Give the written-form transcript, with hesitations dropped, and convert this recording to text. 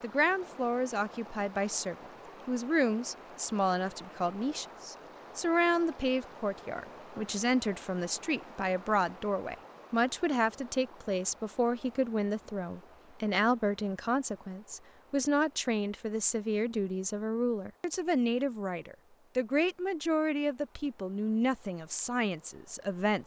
The ground floor is occupied by servants, whose rooms, small enough to be called niches, surround the paved courtyard, which is entered from the street by a broad doorway. Much would have to take place before he could win the throne, and Albert, in consequence, was not trained for the severe duties of a ruler. Words of a native writer, the great majority of the people knew nothing of sciences, events,